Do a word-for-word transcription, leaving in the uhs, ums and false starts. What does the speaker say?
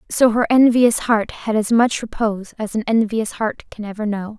so her envious heart had as much repose as an envious heart can ever know.